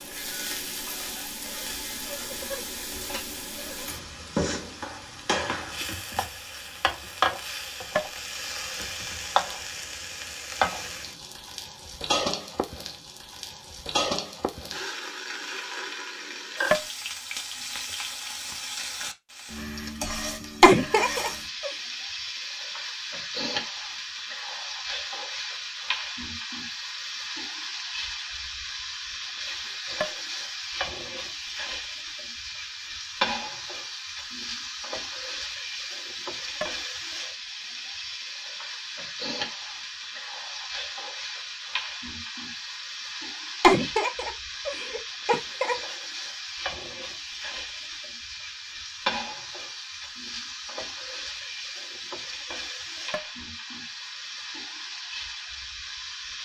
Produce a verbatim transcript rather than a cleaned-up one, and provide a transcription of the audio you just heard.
(no speech)